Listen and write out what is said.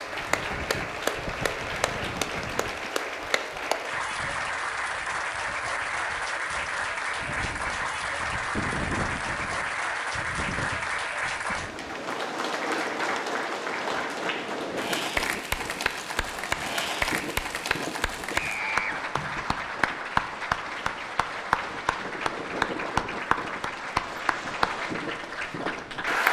(no speech)